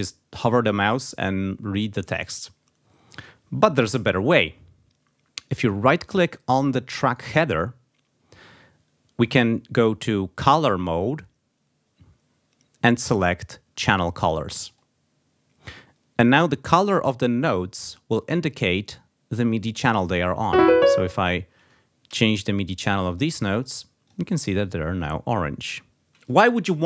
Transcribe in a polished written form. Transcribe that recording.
Just hover the mouse and read the text. But there's a better way. If you right-click on the track header, we can go to color mode and select channel colors. And now the color of the notes will indicate the MIDI channel they are on. So if I change the MIDI channel of these notes, you can see that they are now orange. Why would you